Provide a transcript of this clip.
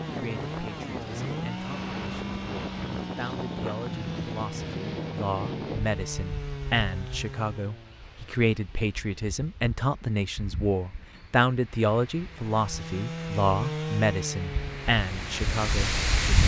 created patriotism and taught the nation's war, founded theology, philosophy, law, medicine, and Chicago. He created patriotism and taught the nation's war, founded theology, philosophy, law, medicine, and Chicago.